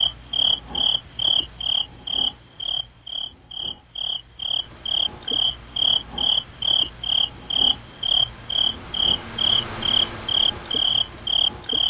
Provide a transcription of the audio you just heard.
(no speech)